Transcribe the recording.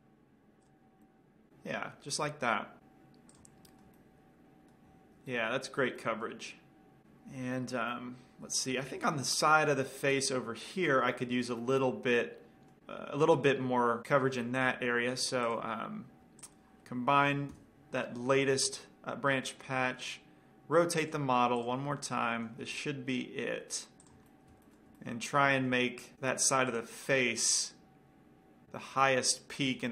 Yeah, just like that. Yeah, that's great coverage. And let's see, I think on the side of the face over here, I could use a little bit more coverage in that area. So combine that latest branch patch, rotate the model one more time. This should be it. And try and make that side of the face the highest peak in